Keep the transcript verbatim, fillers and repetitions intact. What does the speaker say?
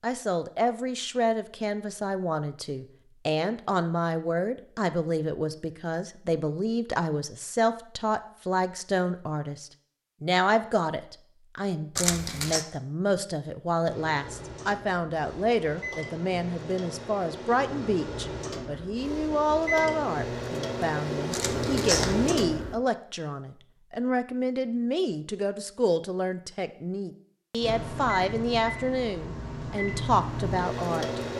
I sold every shred of canvas I wanted to, and on my word, I believe it was because they believed I was a self-taught flagstone artist. Now I've got it. I am going to make the most of it while it lasts. I found out later that the man had been as far as Brighton Beach, but he knew all about art, confoundedly. He gave me a lecture on it and recommended me to go to school to learn technique. He had five in the afternoon and talked about art.